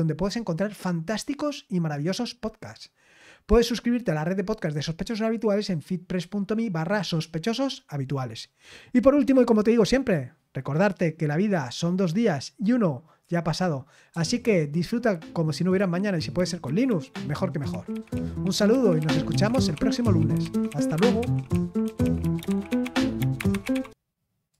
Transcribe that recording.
donde puedes encontrar fantásticos y maravillosos podcasts. Puedes suscribirte a la red de podcast de Sospechosos Habituales en feedpress.me/sospechososhabituales. Y por último, y como te digo siempre, recordarte que la vida son 2 días y uno ya ha pasado. Así que disfruta como si no hubiera mañana, y si puede ser con Linux, mejor que mejor. Un saludo y nos escuchamos el próximo lunes. Hasta luego.